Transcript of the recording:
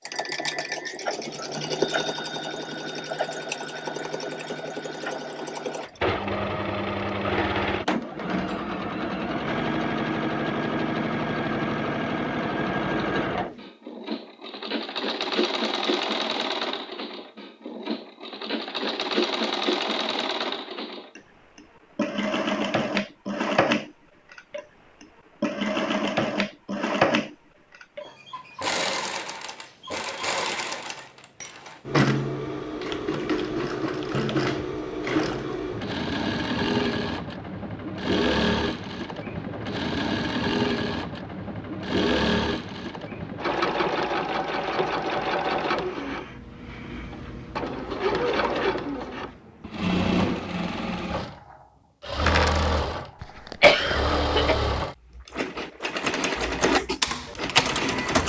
(no speech)